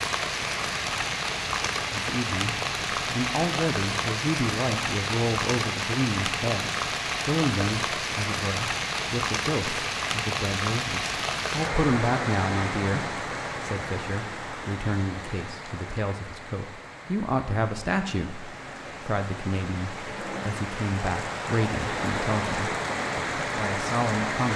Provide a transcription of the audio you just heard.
evening, and already a ruby light was rolled over the gleaming bed, filling them, as it were, with the ghosts of the dead roses. "I'll put 'em back now, my dear," said Fisher, returning the case to the tails of his coat. "You ought to have a statue," cried the Canadian, as he came back radiant from the telephone. By a solemn